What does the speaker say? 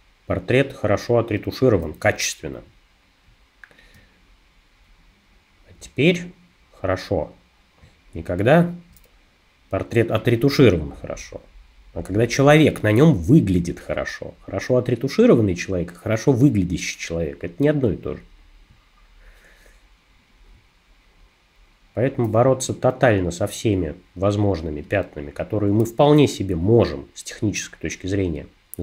Портрет хорошо отретуширован, качественно. А теперь хорошо. Не когда портрет отретуширован хорошо, а когда человек на нем выглядит хорошо. Хорошо отретушированный человек, хорошо выглядящий человек. Это не одно и то же. Поэтому бороться тотально со всеми возможными пятнами, которые мы вполне себе можем с технической точки зрения